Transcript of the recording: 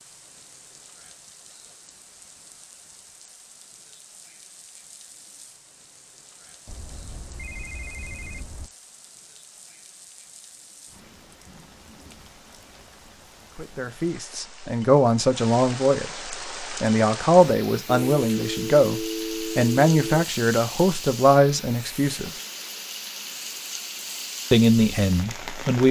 Quit their feasts and go on such a long voyage, and the alcalde was unwilling they should go, and manufactured a host of lies and excuses. In the end, when we